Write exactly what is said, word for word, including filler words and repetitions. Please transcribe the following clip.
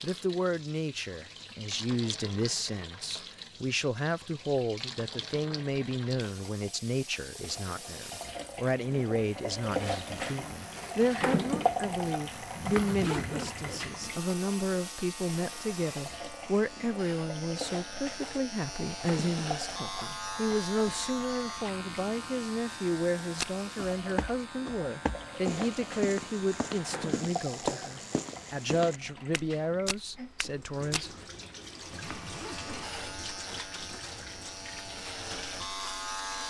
But if the word nature is used in this sense, we shall have to hold that the thing may be known when its nature is not known, or at any rate is not known completely. There have not, I believe, been many instances of a number of people met together where everyone was so perfectly happy as in this couple. He was no sooner informed by his nephew where his daughter and her husband were, than he declared he would instantly go to her. "At Judge Ribeiro's?" said Torres.